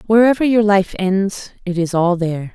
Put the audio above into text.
Wherever your life ends, it is all there.